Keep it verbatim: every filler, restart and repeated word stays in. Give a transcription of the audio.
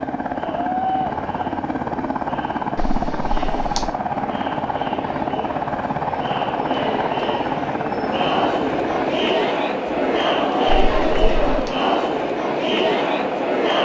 (no speech)